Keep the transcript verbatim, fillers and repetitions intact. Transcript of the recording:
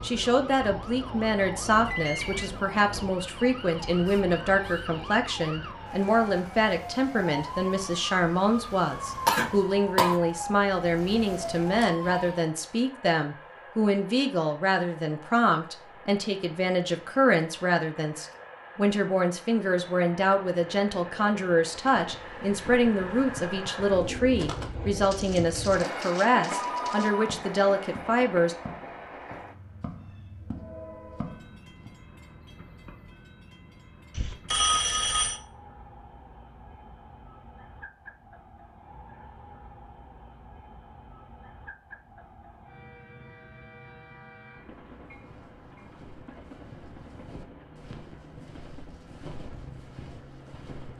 She showed that oblique-mannered softness which is perhaps most frequent in women of darker complexion and more lymphatic temperament than Missus Charmant's was, who lingeringly smile their meanings to men rather than speak them, who inveigle rather than prompt, and take advantage of currents rather than... Winterbourne's fingers were endowed with a gentle conjurer's touch in spreading the roots of each little tree, resulting in a sort of caress under which the delicate fibers